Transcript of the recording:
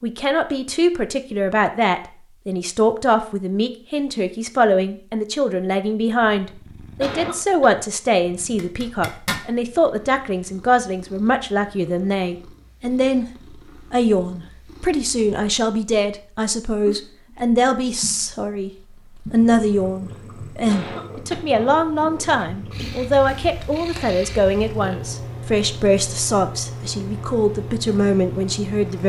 We cannot be too particular about that." Then he stalked off with the meek hen turkeys following and the children lagging behind. They did so want to stay and see the peacock, and they thought the ducklings and goslings were much luckier than they. And then a yawn. "Pretty soon I shall be dead, I suppose, and they'll be sorry." Another yawn. It took me a long, long time, although I kept all the feathers going at once. Fresh burst of sobs as she recalled the bitter moment when she heard the